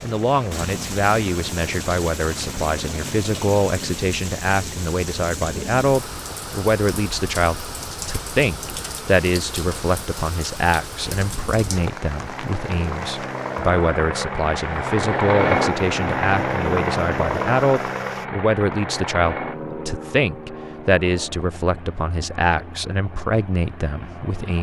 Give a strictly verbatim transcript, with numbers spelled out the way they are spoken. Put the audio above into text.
In the long run, its value is measured by whether it supplies a mere physical excitation to act in the way desired by the adult, or whether it leads the child to think, that is, to reflect upon his acts and impregnate them with aims. By whether it supplies a mere physical excitation to act in the way desired by the adult, or whether it leads the child to think, that is, to reflect upon his acts and impregnate them with aims.